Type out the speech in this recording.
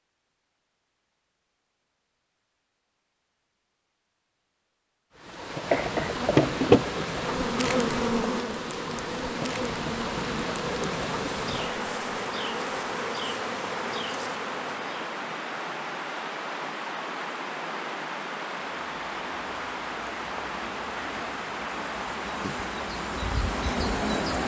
(no speech)